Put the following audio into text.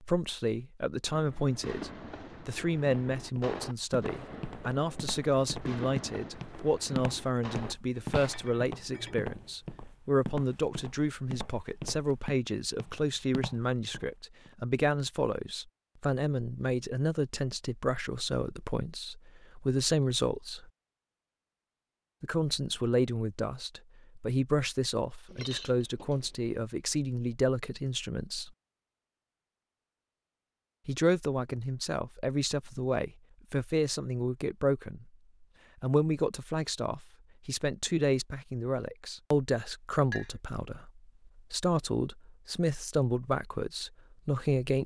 Promptly, at the time appointed, the three men met in Watson's study, and after cigars had been lighted, Watson asked Farrington to be the first to relate his experience, whereupon the doctor drew from his pocket several pages of closely written manuscript and began as follows. Van Emmen made another tentative brush or so at the points, with the same result. The contents were laden with dust, but he brushed this off and disclosed a quantity of exceedingly delicate instruments. He drove the wagon himself every step of the way, for fear something would get broken, and when we got to Flagstaff, he spent 2 days packing the relics. The old desk crumbled to powder. Startled, Smith stumbled backwards, knocking against